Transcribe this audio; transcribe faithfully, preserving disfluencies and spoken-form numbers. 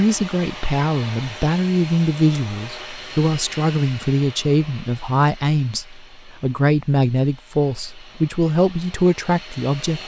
There is a great power in a battery of individuals who are struggling for the achievement of high aims, a great magnetic force which will help you to attract the object